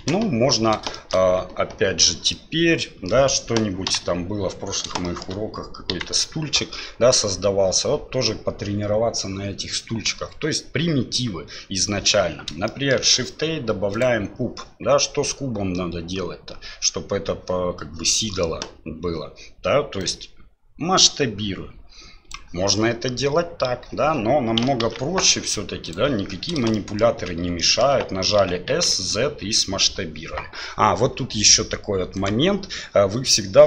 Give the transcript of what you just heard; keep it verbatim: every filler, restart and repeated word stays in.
Ну, можно, опять же, теперь, да, что-нибудь там было в прошлых моих уроках, какой-то стульчик, да, создавался. Вот тоже потренироваться на этих стульчиках. То есть примитивы изначально. Например, Shift-A добавляем куб. Да, что с кубом надо делать-то, чтобы это по, как бы сидало было. Да, то есть масштабируем. Можно это делать так, да, но намного проще все-таки, да, никакие манипуляторы не мешают. Нажали S, Z и смасштабировали. А, вот тут еще такой вот момент. Вы всегда